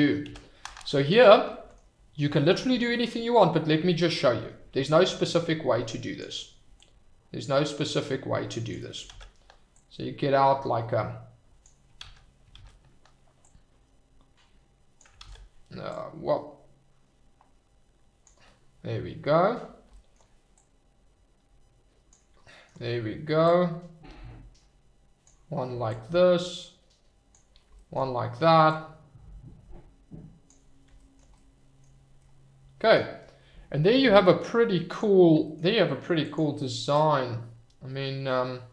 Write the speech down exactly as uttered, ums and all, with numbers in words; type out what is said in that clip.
do. So here, you can literally do anything you want, but let me just show you. There's no specific way to do this. There's no specific way to do this. So you get out like a... Uh, well, there we go. There we go. One like this. One like that. Okay. And there you have a pretty cool, there you have a pretty cool design. I mean, um,